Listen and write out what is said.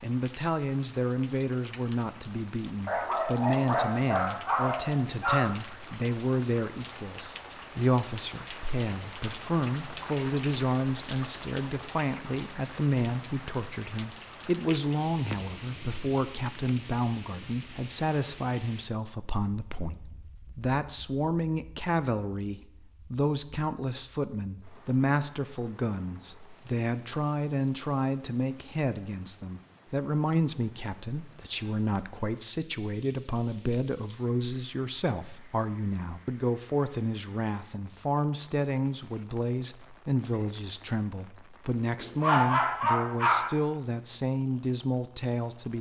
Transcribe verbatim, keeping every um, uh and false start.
In battalions, their invaders were not to be beaten, but man to man, or ten to ten, they were their equals. The officer, pale but firm, folded his arms and stared defiantly at the man who tortured him. It was long, however, before Captain Baumgarten had satisfied himself upon the point. That swarming cavalry, those countless footmen, the masterful guns, they had tried and tried to make head against them. That reminds me, Captain, that you are not quite situated upon a bed of roses yourself, are you now? Would go forth in his wrath, and farmsteadings would blaze, and villages tremble. But next morning there was still that same dismal tale to be